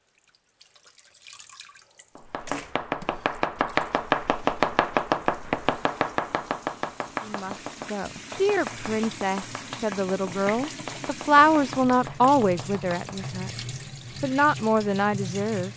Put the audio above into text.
You must go. Dear princess, said the little girl, the flowers will not always wither at your touch, but not more than I deserve.